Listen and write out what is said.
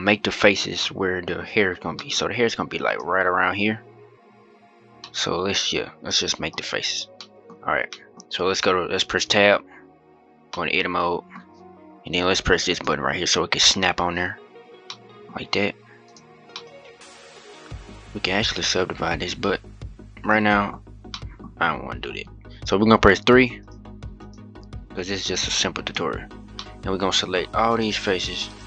make the faces where the hair is gonna be. So the hair is gonna be like right around here. So let's just make the faces. Alright, so let's press tab, go into edit mode, and then let's press this button right here so it can snap on there like that. We can actually subdivide this, but right now I don't want to do that. So we're gonna press 3 because this is just a simple tutorial, and we're gonna select all these faces